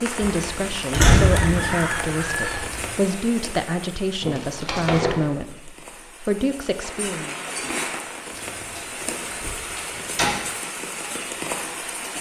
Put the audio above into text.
Increasing discretion, so uncharacteristic, was due to the agitation of a surprised moment. For Duke's experience